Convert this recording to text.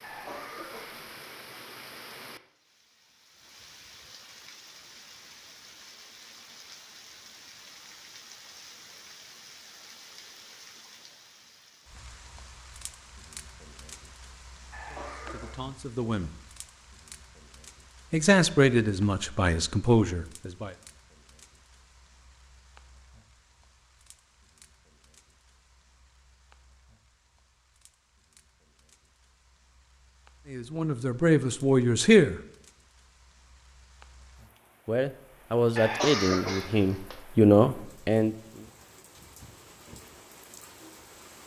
Taunts of the women. Exasperated as much by his composure as by he is one of their bravest warriors here. Well, I was at Eden with him, you know, and